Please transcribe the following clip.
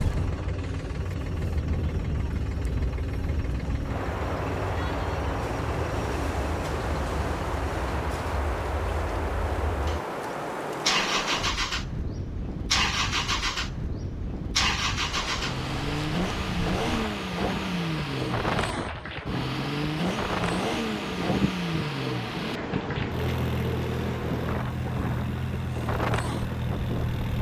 (no speech)